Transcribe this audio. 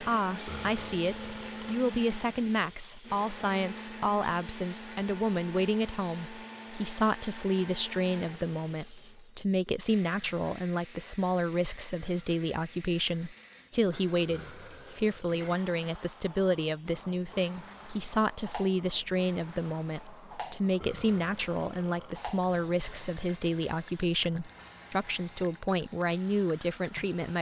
Ah, I see it. You will be a second Max, all science, all absence, and a woman waiting at home." He sought to flee the strain of the moment, to make it seem natural and like the smaller risks of his daily occupation. Still he waited, fearfully wondering at the stability of this new thing. He sought to flee the strain of the moment, to make it seem natural and like the smaller risks of his daily occupation. Instructions to a point where I knew a different treatment might